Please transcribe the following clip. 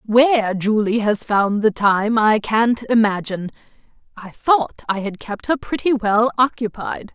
Where Julie has found the time, I can't imagine. I thought I had kept her pretty well occupied.